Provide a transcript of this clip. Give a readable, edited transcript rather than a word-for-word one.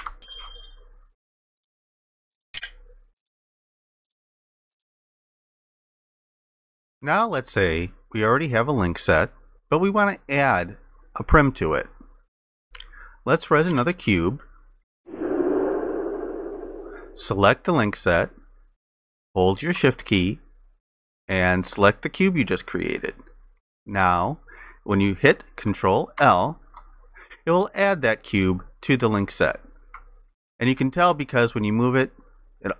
Now let's say we already have a link set, but we want to add a prim to it. Let's res another cube, select the link set, hold your shift key, and select the cube you just created. Now, when you hit Control L, it will add that cube to the link set. And you can tell because when you move it, it